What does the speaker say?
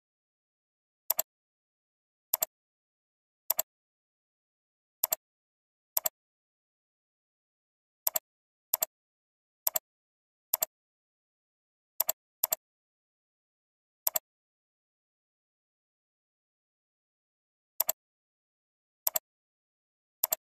(no speech)